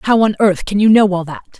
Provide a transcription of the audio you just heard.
How on earth can you know all that?